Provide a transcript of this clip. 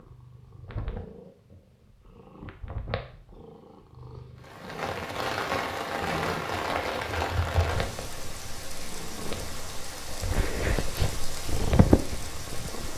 (no speech)